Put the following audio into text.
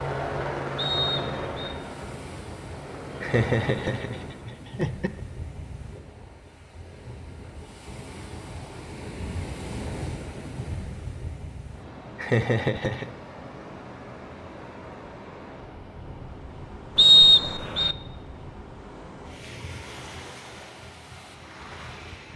(no speech)